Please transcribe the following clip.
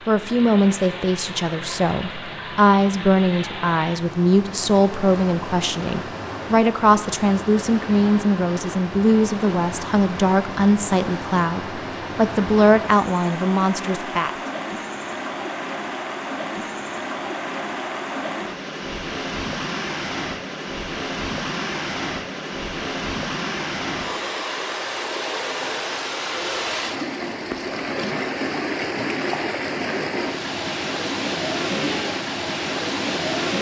For a few moments they faced each other so, eyes burning into eyes with mute soul-probing and questioning. Right across the translucent greens and roses and blues of the west hung a dark, unsightly cloud, like the blurred outline of a monstrous bat.